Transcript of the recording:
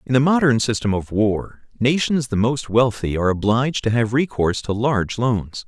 In the modern system of war, nations the most wealthy are obliged to have recourse to large loans.